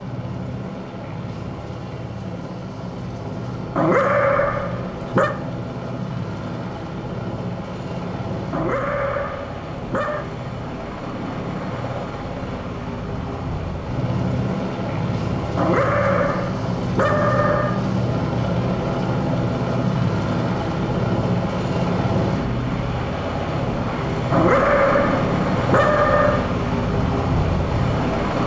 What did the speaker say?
(no speech)